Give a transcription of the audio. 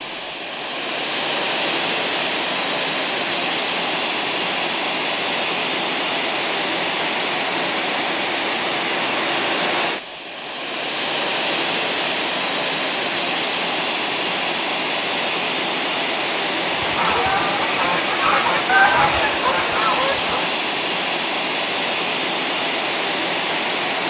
(no speech)